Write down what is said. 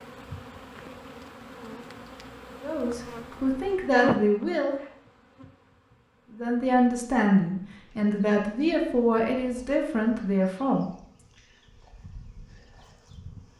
Those who think that they will, then the understanding, and that therefore it is different therefrom.